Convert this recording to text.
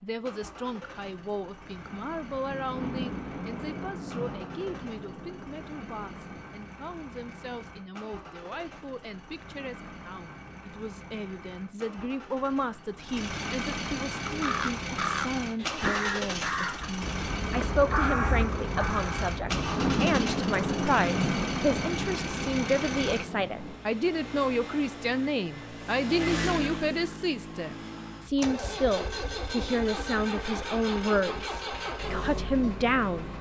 There was a strong high wall of pink marble around it, and they passed through a gate made of pink metal bars and found themselves in a most delightful and picturesque town. It was evident that grief overmastered him and that he was thinking of silent farewell. I spoke to him frankly upon the subject, and, to my surprise, his interest seemed vividly excited. I didn't know your Christian name. I didn't know you had a sister. Seemed still to hear the sound of his own words. Cut him down.